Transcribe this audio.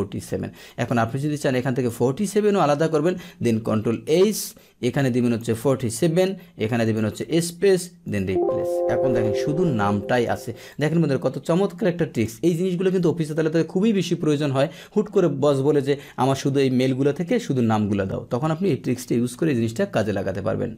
47। এখন আপনি যদি চান এখান থেকে 47ও আলাদা করবেন, দেন কন্ট্রোল এইচ, এখানে দিবেন হচ্ছে 47, এখানে দিবেন হচ্ছে স্পেস, দেন রিপ্লেস। এখন দেখেন শুধু নামটাই আছে। দেখেন বন্ধুরা কত চমৎকার একটা ট্রিক্স। এই জিনিসগুলো কিন্তু অফিস আদালতে খুবই বেশি প্রয়োজন হয়। হুট করে বস বলে যে আমার শুধু এই মেলগুলো থেকে শুধু নামগুলো দাও, তখন আপনি এই ট্রিক্সটা ইউজ করে এই জিনিসটা কাজে লাগাতে পারবেন।